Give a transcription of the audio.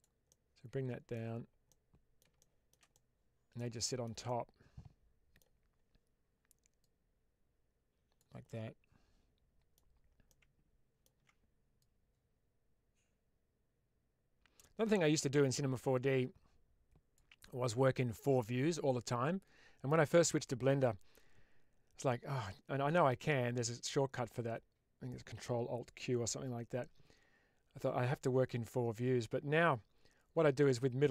So bring that down, and they just sit on top like that. Another thing I used to do in Cinema 4D was work in 4 views all the time. And when I first switched to Blender, it's like, oh, and I know I can. There's a shortcut for that. I think it's Control-Alt-Q or something like that. I thought I have to work in 4 views. But now what I do is with middle